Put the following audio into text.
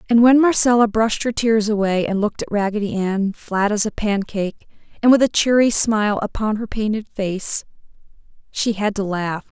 And when Marcella brushed her tears away and looked at Raggedy Ann, flat as a pancake, and with a cheery smile upon her painted face, she had to laugh.